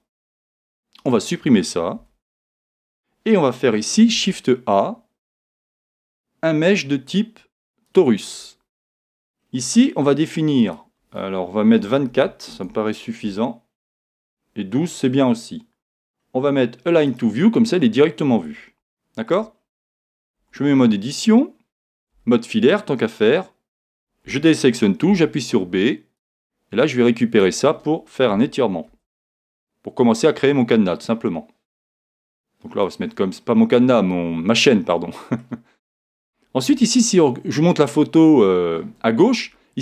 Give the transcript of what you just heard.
On va supprimer ça. Et on va faire ici Shift-A, un mesh de type torus. Ici, on va définir, alors on va mettre 24, ça me paraît suffisant. Et 12, c'est bien aussi. On va mettre Align to View, comme ça elle est directement vue. D'accord? Je mets mode édition, mode filaire, tant qu'à faire. Je désélectionne tout, j'appuie sur B. Et là, je vais récupérer ça pour faire un étirement. Pour commencer à créer mon cadenas, tout simplement. Donc là, on va se mettre comme... pas mon cadenas, ma chaîne, pardon. Ensuite, ici, si je monte la photo à gauche,